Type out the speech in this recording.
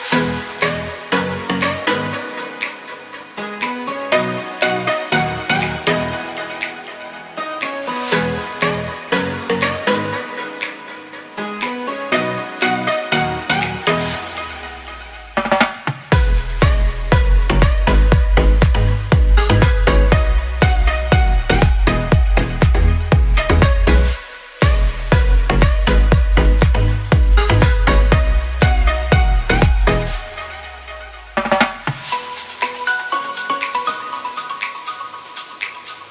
(no speech)